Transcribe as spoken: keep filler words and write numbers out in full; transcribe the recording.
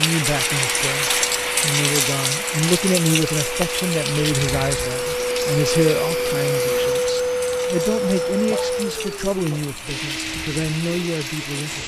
leaning back in his chair when they were gone, and looking at me with an affection that made his eyes red, and his hair all kinds of shapes. I don't make any excuse for troubling you with business, because I know you are deeply interested.